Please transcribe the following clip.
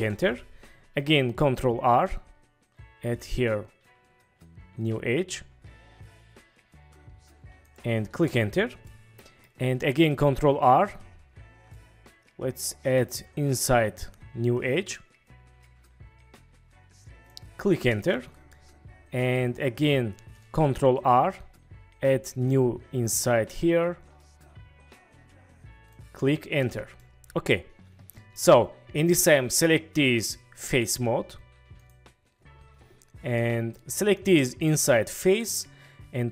enter. Again, Ctrl R, add here new edge, and click enter. And again, Ctrl R, let's add inside new edge, click enter, and again Ctrl R, add new inside here, click enter. Okay, so in the same, select this face mode and select this inside face and